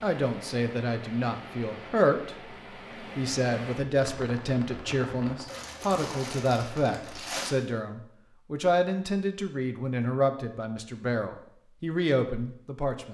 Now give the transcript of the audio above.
"I don't say that I do not feel hurt," he said, with a desperate attempt at cheerfulness. "Article to that effect," said Durham, which I had intended to read when interrupted by Mr. Barrow. He reopened the parchment.